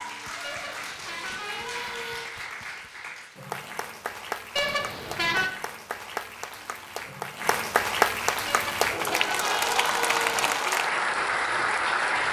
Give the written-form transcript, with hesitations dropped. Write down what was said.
(no speech)